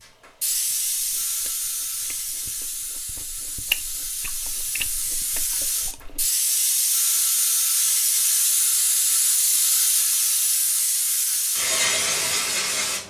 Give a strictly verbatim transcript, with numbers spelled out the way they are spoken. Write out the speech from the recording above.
(no speech)